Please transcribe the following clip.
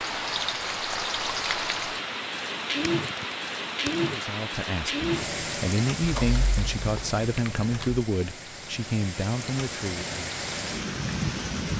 Resolved to ask him, and in the evening, when she caught sight of him coming through the wood, she came down from the tree and asked him.